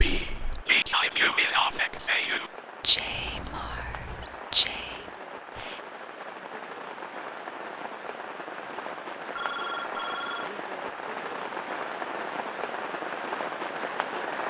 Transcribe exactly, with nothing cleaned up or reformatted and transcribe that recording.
P H I V U L X A U J Mars J